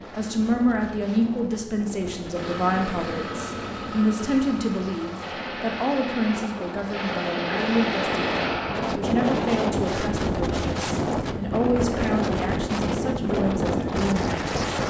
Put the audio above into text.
as to murmur at the unequal dispensations of divine providence, and was tempted to believe that all occurrences were governed by an ordained destiny, which never failed to oppress the virtuous, and always crowned the actions of such villains as the green knights.